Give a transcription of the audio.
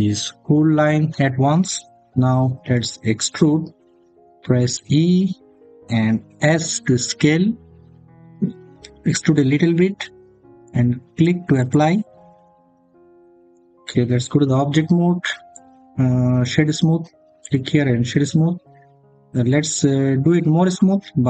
this whole line at once. Now let's extrude. Press E and S to scale. Extrude a little bit and click to apply. Okay, let's go to the object mode. Shade smooth. Click here and shade smooth. Let's do it more smooth.